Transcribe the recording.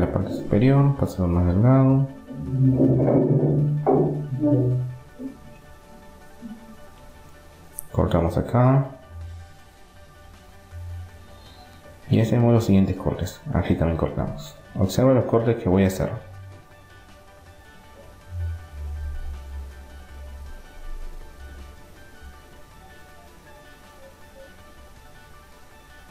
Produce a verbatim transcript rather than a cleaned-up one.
La parte superior, pasarlo más delgado. Cortamos acá. Y hacemos los siguientes cortes. Aquí también cortamos. Observa los cortes que voy a hacer.